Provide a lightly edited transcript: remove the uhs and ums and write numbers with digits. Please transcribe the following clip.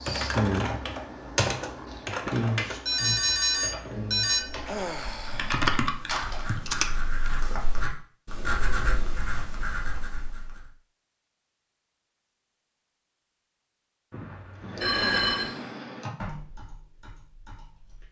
Sim.